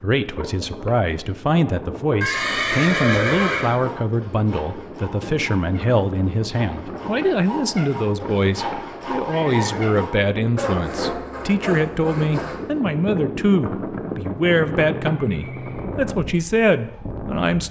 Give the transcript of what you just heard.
Great was his surprise to find that the voice came from the little flour-covered bundle that the fisherman held in his hand. Why did I listen to those boys? They always were a bad influence. Teacher had told me, and my mother too, beware of bad company. That's what she said. And I'm